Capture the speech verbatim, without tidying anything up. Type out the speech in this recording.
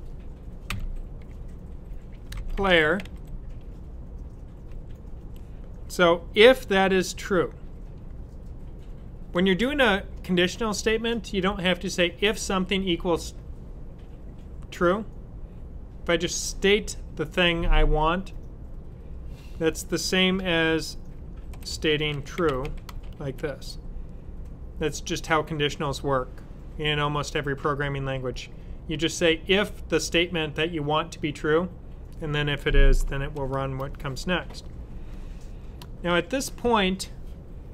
player. So if that is true, when you're doing a conditional statement, you don't have to say if something equals true. If I just state the thing I want, that's the same as stating true, like this. That's just how conditionals work in almost every programming language. You just say if the statement that you want to be true, and then if it is, then it will run what comes next. Now at this point,